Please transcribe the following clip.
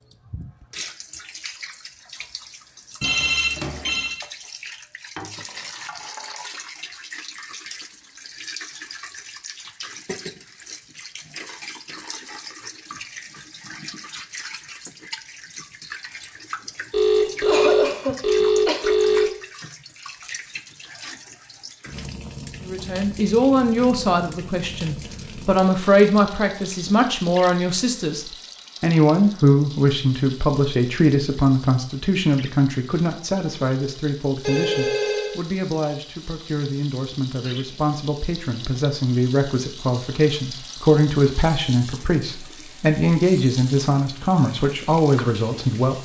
Return is all on your side of the question, but I'm afraid my practice is much more on your sister's. Anyone who, wishing to publish a treatise upon the constitution of the country, could not satisfy this threefold condition, would be obliged to procure the endorsement of a responsible patron possessing the requisite qualifications, according to his passion and caprice, and he engages in dishonest commerce, which always results in wealth